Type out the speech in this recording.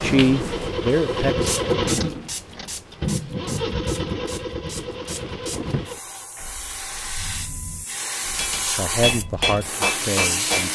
Cheese. There, pepper. I hadn't the heart to stay and